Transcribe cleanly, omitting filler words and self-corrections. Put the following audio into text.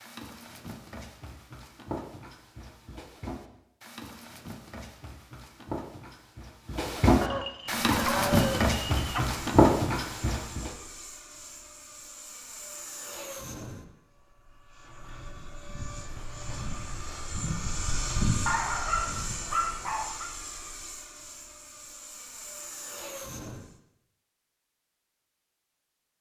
(no speech)